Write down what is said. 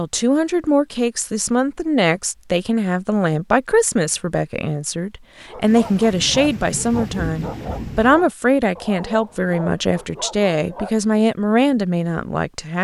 200 more cakes this month and next, they can have the lamp by Christmas, Rebecca answered, and they can get a shade by summertime. But I'm afraid I can't help very much after today, because my Aunt Miranda may not like to have